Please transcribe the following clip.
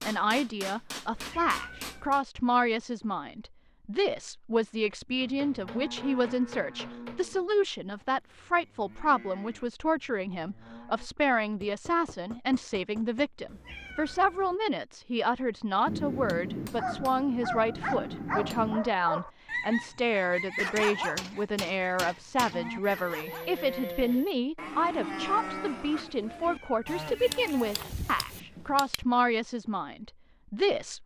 an idea, a flash, crossed Marius's mind. This was the expedient of which he was in search, the solution of that frightful problem which was torturing him, of sparing the assassin and saving the victim. For several minutes he uttered not a word, but swung his right foot, which hung down, and stared at the brazier with an air of savage reverie. "If it had been me, I'd have chopped the beast in 4 quarters to begin with." Flash crossed Marius's mind. This